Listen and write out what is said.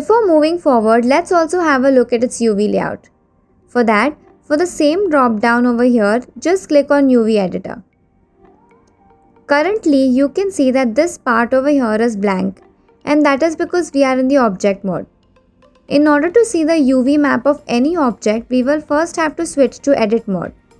Before moving forward, let's also have a look at its UV layout. For that, for the same drop down over here, just click on UV editor. Currently, you can see that this part over here is blank, and that is because we are in the object mode. In order to see the UV map of any object, we will first have to switch to edit mode.